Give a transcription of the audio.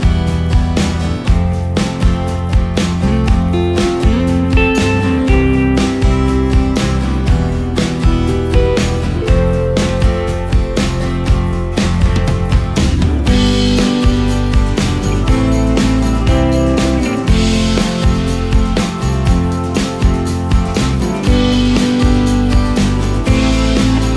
(no speech)